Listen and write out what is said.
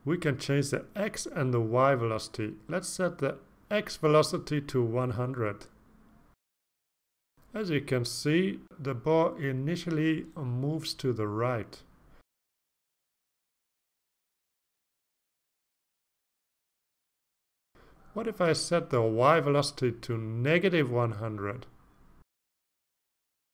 we can change the x and the y velocity. Let's set the x velocity to 100. As you can see, the ball initially moves to the right. What if I set the y velocity to -100?